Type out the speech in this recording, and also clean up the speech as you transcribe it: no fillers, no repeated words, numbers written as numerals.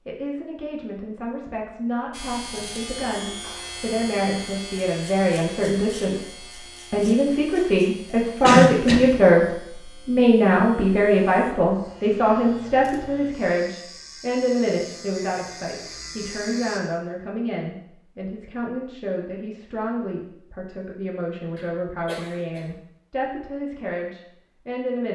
It is an engagement in some respects not prosperously begun, for their marriage must be at a very uncertain distance, and even secrecy, as far as it can be observed, may now be very advisable. They saw him step into his carriage, and in a minute it was out of sight. He turned round on their coming in, and his countenance showed that he strongly partook of the emotion which overpowered Marianne. Step into his carriage, and in a minute